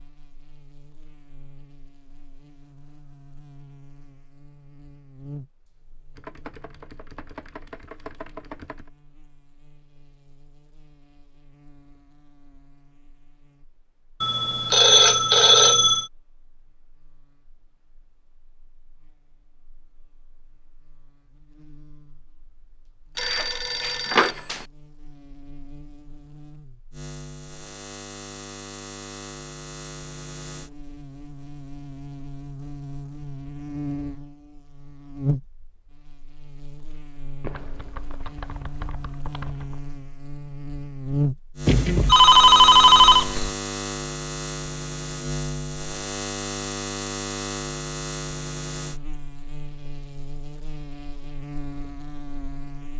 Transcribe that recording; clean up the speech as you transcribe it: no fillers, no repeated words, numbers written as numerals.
(no speech)